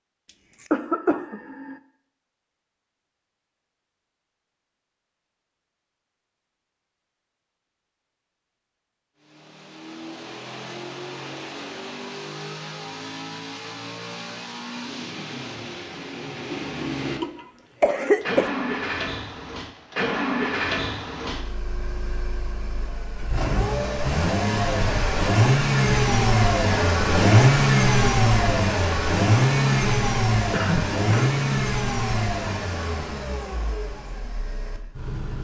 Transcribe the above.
(no speech)